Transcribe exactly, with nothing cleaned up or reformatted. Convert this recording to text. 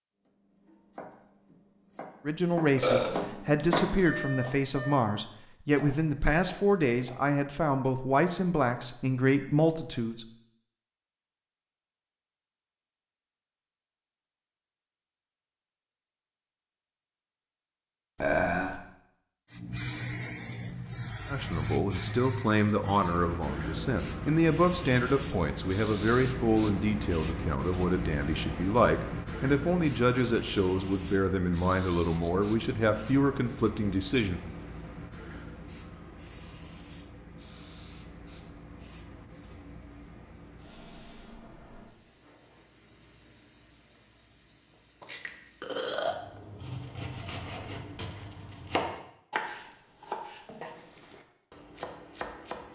Original races had disappeared from the face of Mars, yet within the past four days I had found both whites and blacks in great multitudes. Uh. Fashionable and still claim the honor of long descent. In the above standard of points, we have a very full and detailed account of what a dandy should be like, and if only judges at shows would bear them in mind a little more, we should have fewer conflicting decisions.